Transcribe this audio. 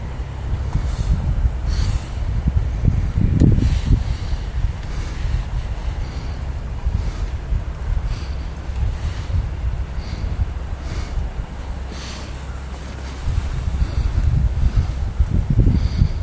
(no speech)